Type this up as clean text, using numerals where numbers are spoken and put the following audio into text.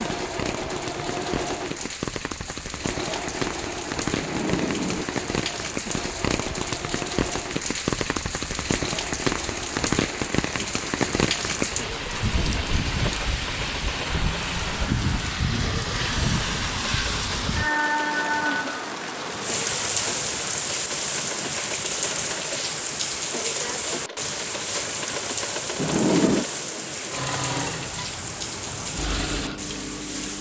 (no speech)